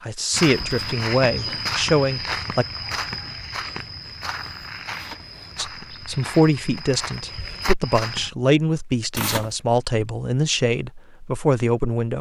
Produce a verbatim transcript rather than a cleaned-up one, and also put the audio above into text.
I see it drifting away, showing like some forty feet distant. Put the bunch, laden with beasties, on a small table in the shade before the open window.